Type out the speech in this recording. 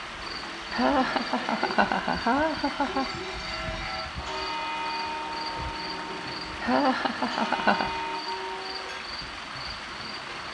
(no speech)